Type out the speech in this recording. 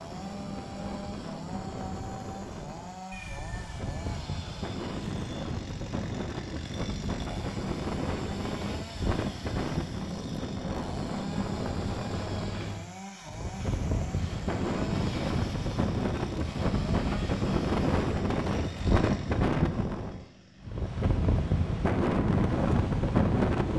(no speech)